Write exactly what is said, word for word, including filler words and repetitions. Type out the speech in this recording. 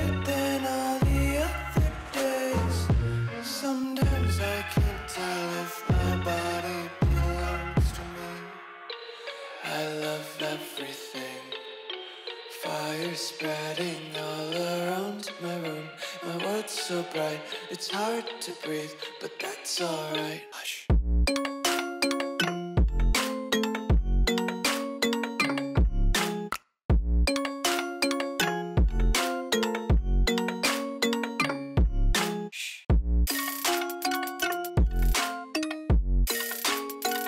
But then all the other days, sometimes I can't tell if my body belongs to me. I love everything. Fire spreading all around my room. My world's so bright, it's hard to breathe, but that's alright. Hush.